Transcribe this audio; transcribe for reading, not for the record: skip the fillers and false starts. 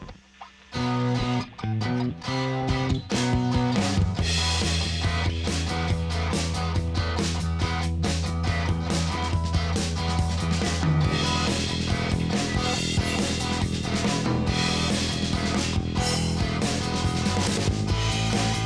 (no speech)